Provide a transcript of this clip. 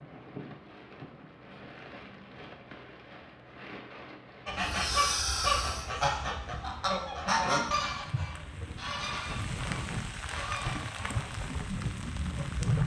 (no speech)